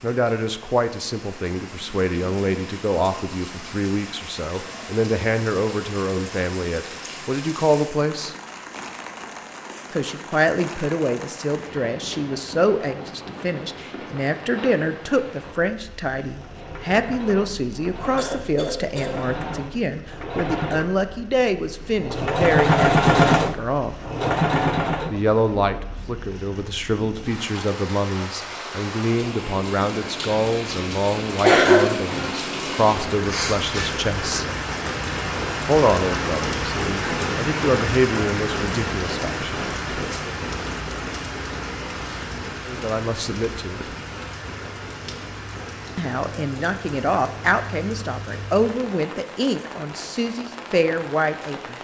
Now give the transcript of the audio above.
No doubt it is quite a simple thing to persuade a young lady to go off with you for 3 weeks or so, and then to hand her over to her own family at, what did you call the place? Pushy quietly put away the silk dress she was so anxious to finish, and after dinner took the fresh, tidy, happy little Susie across the fields to Aunt Martha's again, where the unlucky day was finished very happily to take her off. The yellow light flickered over the shriveled features of the mummies, and gleamed upon rounded skulls and long white arm bones crossed over fleshless chests. Hold on, old fellow, Susie. I think you are behaving in a most ridiculous fashion. That I must submit to. Now, in knocking it off, out came the stopper, and over went the ink on Susie's fair white apron.